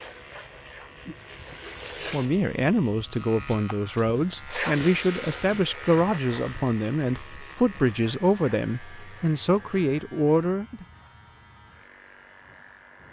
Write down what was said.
for mere animals to go upon those roads, and we should establish garages upon them and footbridges over them, and so create order